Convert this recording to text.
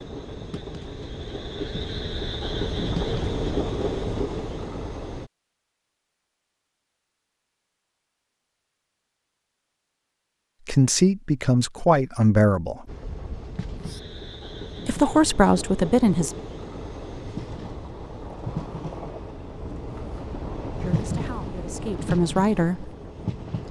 Conceit becomes quite unbearable. If the horse browsed with a bit in his... as to how he had escaped from his rider.